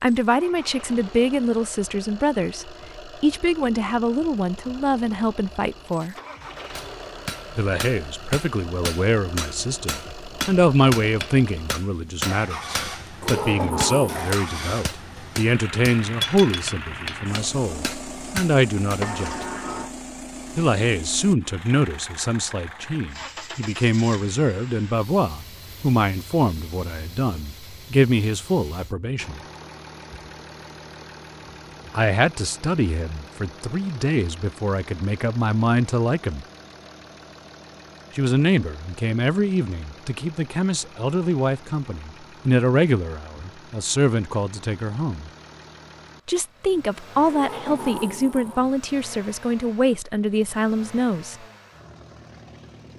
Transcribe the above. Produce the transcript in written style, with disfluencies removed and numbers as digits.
I'm dividing my chicks into big and little sisters and brothers. Each big one to have a little one to love and help and fight for. De la Haye is perfectly well aware of my system, and of my way of thinking on religious matters. But being himself very devout, he entertains a holy sympathy for my soul, and I do not object. De la Haye soon took notice of some slight change. He became more reserved, and Bavois, whom I informed of what I had done, gave me his full approbation. I had to study him for 3 days before I could make up my mind to like him. She was a neighbor and came every evening to keep the chemist's elderly wife company, and at a regular hour, a servant called to take her home. Just think of all that healthy, exuberant volunteer service going to waste under the asylum's nose.